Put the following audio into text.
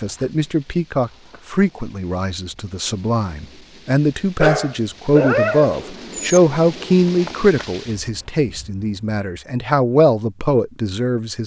that Mr. Peacock frequently rises to the sublime, and the 2 passages quoted above show how keenly critical is his taste in these matters and how well the poet deserves his